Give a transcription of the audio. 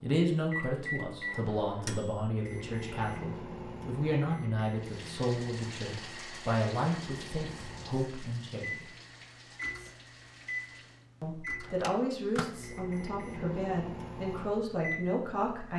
It is no credit to us to belong to the body of the Church Catholic if we are not united to the soul of the Church by a life with faith, hope, and charity. That always roosts on the top of her bed and crows like no cock